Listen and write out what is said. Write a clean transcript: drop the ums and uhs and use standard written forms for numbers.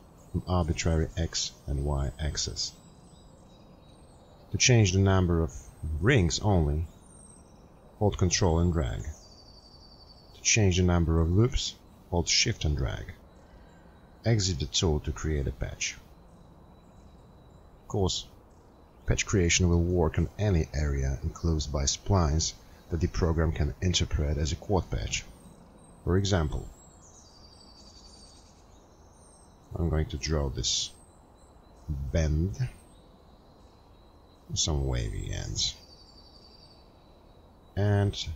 an arbitrary x and y axis. To change the number of rings only, hold Ctrl and drag. To change the number of loops, hold Shift and drag. Exit the tool to create a patch. Of course, patch creation will work on any area enclosed by splines that the program can interpret as a quad patch. For example, I'm going to draw this bend with some wavy ends, and